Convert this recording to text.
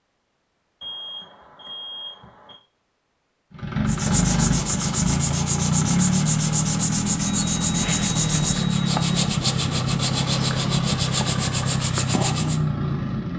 (no speech)